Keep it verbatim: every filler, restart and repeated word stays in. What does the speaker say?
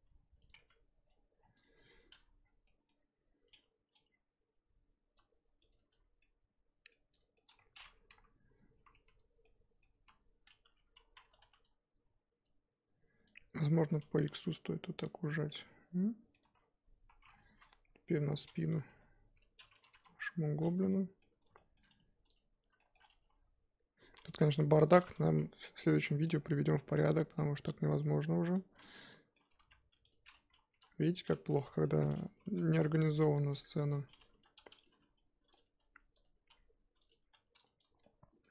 Возможно, по иксу стоит вот так ужать. Теперь на спину нашему гоблину. Тут, конечно, бардак. Нам в следующем видео приведем в порядок, потому что так невозможно уже. Видите, как плохо, когда не организована сцена.